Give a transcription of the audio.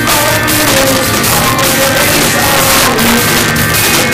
(no speech)